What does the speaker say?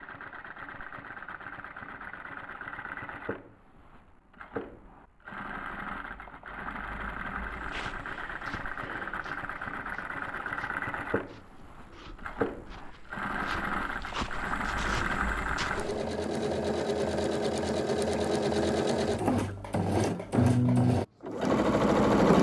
(no speech)